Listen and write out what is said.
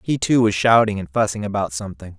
He too was shouting and fussing about something.